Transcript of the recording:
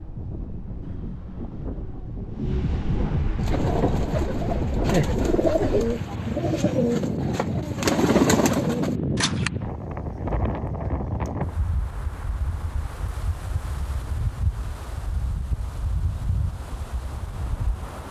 (no speech)